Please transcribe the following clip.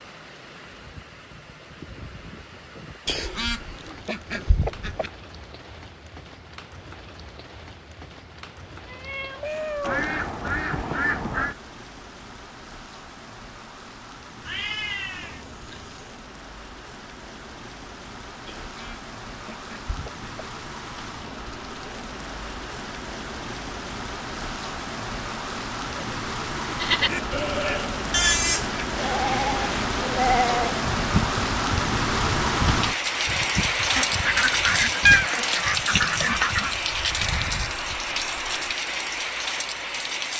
(no speech)